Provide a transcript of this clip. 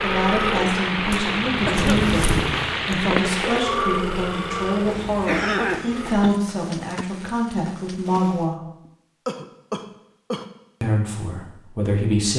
The louder-blasting patiently continued and felt his flesh creep with uncontrollable horror. He found himself in actual contact with Magua. Cared for, whether he be sick